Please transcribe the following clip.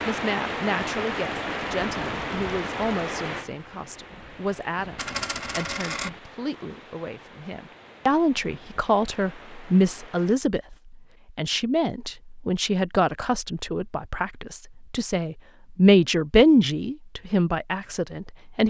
Miss Mapp naturally guessed that the gentleman, who was almost in the same costume, was Adam, and turned completely away from him. In gallantry he called her Miss Elizabeth, and she meant, when she had got accustomed to it by practice, to say Major Benjy to him by accident, and